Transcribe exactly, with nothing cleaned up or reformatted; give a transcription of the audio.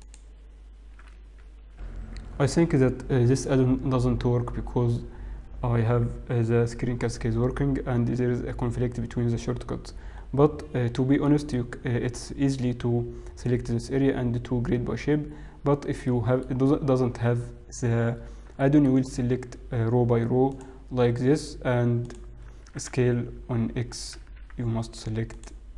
I think that uh, this add-on doesn't work because I have uh, the screencast is working and there is a conflict between the shortcuts. But uh, to be honest, you, uh, it's easily to select this area and to grade by shape. But if you have it doesn't have the add-on, you will select uh, row by row like this, and scale on X you must select